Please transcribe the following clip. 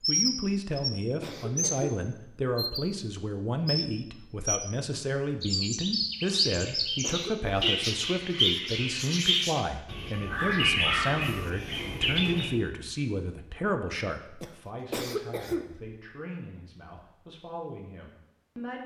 Will you please tell me if, on this island, there are places where one may eat without necessarily being eaten? This said, he took the path at so swift a gait that he seemed to fly, and at every small sound he heard, he turned in fear to see whether the terrible shark, 5 stories high, with a train in his mouth, was following him.